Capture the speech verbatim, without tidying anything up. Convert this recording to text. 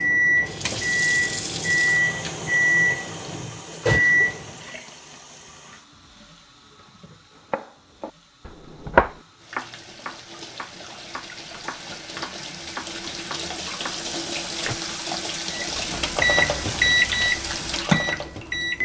(no speech)